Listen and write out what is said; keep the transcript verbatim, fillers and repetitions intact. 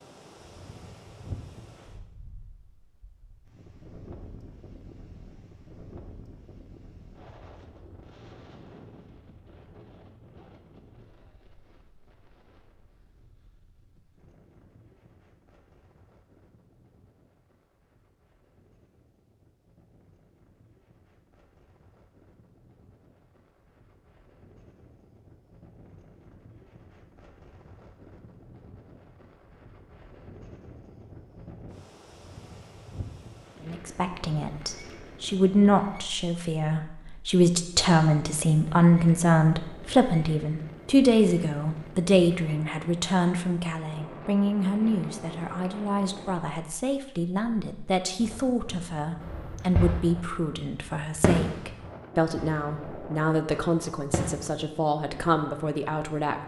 Expecting it, she would not show fear. She was determined to seem unconcerned, flippant even. Two days ago, the Daydream had returned from Calais, bringing her news that her idolized brother had safely landed, that he thought of her and would be prudent for her sake. Felt it now, now that the consequences of such a fall had come before the outward act